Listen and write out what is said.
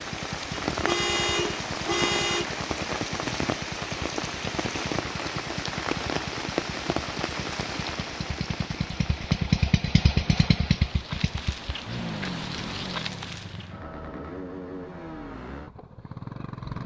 (no speech)